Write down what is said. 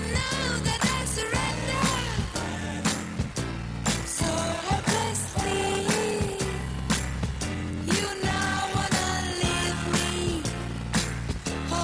(no speech)